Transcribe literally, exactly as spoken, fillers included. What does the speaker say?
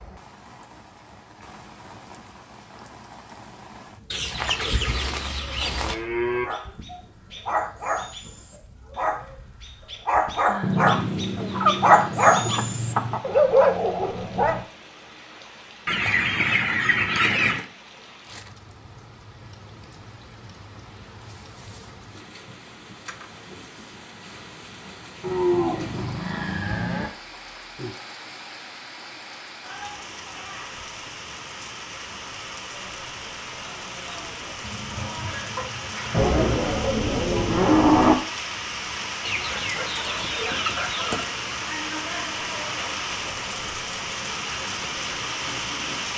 (no speech)